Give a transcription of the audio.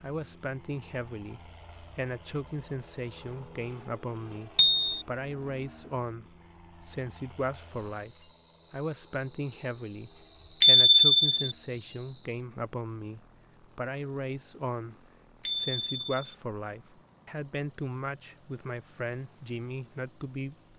I was panting heavily, and a choking sensation came upon me, but I raced on, since it was for life. I was panting heavily, and a choking sensation came upon me, but I raced on, since it was for life. I had been too much with my friend Jimmy not to be